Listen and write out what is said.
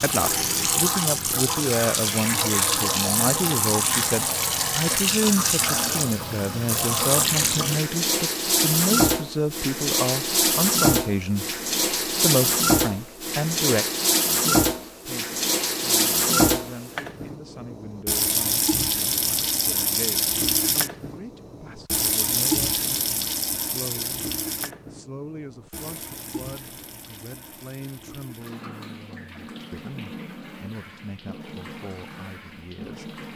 At last, looking up with the air of one who has taken a mighty resolve, she said, "I presume such a keen observer as yourself must have noticed that the most reserved people are, on some occasions, the most frank and direct." In the sunny window, great slowly as a flush of blood, the red flame trembled in order to make up for 4 idle years.